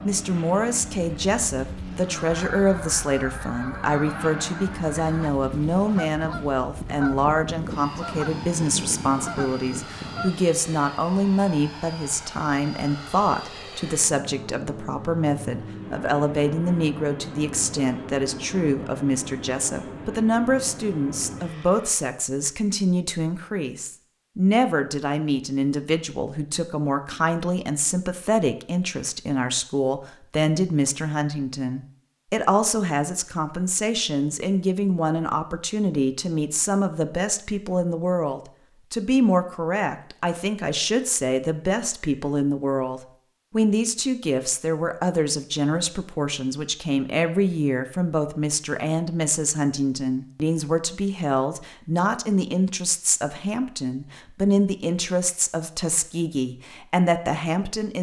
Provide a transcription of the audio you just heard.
Mr. Morris K. Jessup, the treasurer of the Slater Fund, I refer to because I know of no man of wealth and large and complicated business responsibilities who gives not only money but his time and thought to the subject of the proper method of elevating the Negro to the extent that is true of Mr. Jessup. But the number of students of both sexes continued to increase. Never did I meet an individual who took a more kindly and sympathetic interest in our school than did Mr. Huntington. It also has its compensations in giving one an opportunity to meet some of the best people in the world. To be more correct, I think I should say the best people in the world. Between these two gifts, there were others of generous proportions which came every year from both Mr. and Mrs. Huntington. Meetings were to be held not in the interests of Hampton, but in the interests of Tuskegee, and that the Hampton